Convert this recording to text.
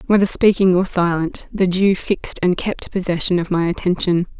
Whether speaking or silent, the Jew fixed and kept possession of my attention.